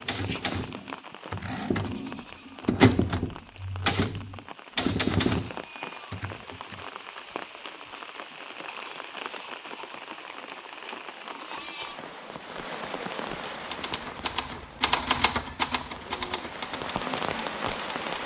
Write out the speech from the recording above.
(no speech)